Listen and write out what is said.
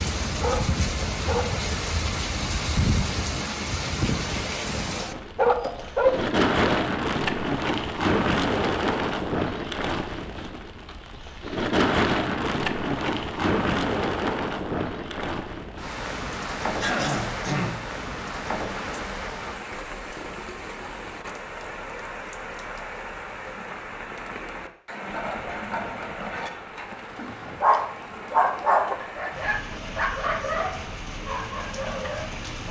(no speech)